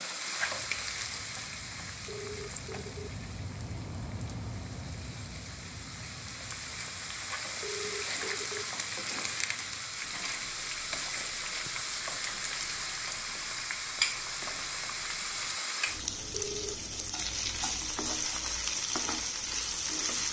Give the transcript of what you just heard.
(no speech)